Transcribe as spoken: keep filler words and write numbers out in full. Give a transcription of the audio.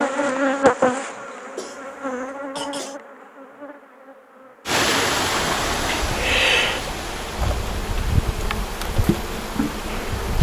(no speech)